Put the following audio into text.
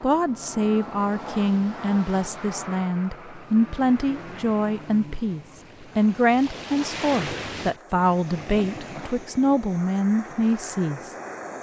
God save our King, and bless this land In plenty, joy, and peace; And grant henceforth that foul debate 'Twixt noble men may cease.